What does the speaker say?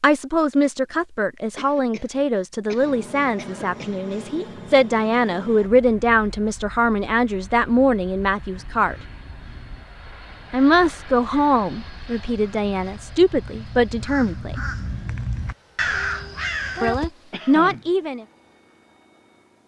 "I suppose Mr. Cuthbert is hauling potatoes to the Lily Sands this afternoon, is he?" said Diana, who had ridden down to Mr. Harmon Andrews that morning in Matthew's cart. "I must go home," repeated Diana, stupidly but determinedly. "Rilla, not even if..."